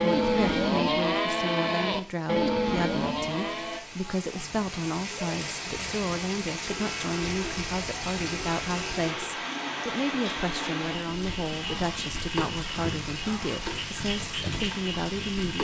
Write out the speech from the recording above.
One event made way for Sir Orlando Drought, the other of two, because it was felt on all sides that Sir Orlando could not join the new composite party without high place. It may be a question whether on the whole the Duchess did not work harder than he did, a sense of thinking about it immediately.